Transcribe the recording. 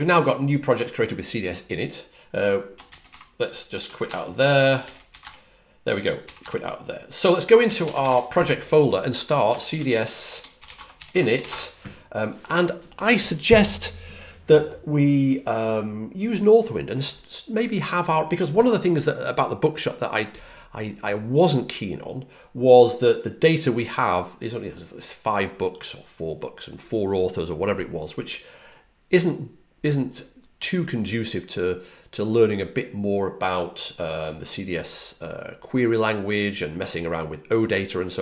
We've now got new projects created with CDS in it. Let's just quit out there. There we go, quit out there. So let's go into our project folder and start CDS init. And I suggest that we use Northwind and maybe have our, because one of the things about the bookshop that I wasn't keen on was that the data we have is only 5 books or 4 books and 4 authors or whatever it was, which isn't too conducive to learning a bit more about the CDS query language and messing around with OData and so on.